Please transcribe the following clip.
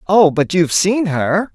Oh, but you've seen her.